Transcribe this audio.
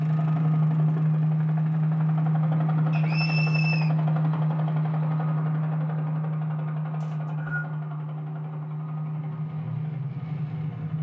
(no speech)